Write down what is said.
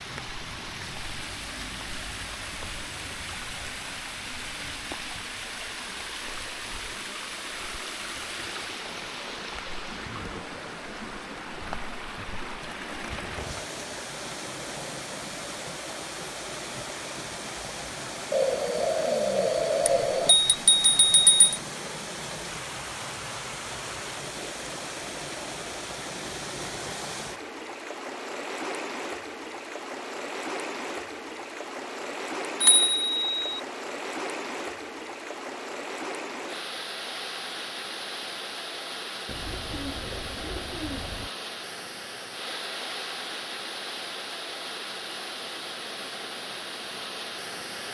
(no speech)